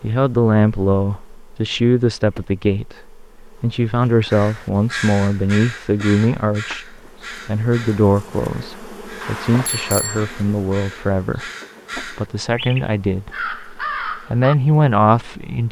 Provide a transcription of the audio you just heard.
He held the lamp low to shew the step at the gate, and she found herself once more beneath the gloomy arch, and heard the door close. It seemed to shut her from the world forever. But the second I did. And then he went off into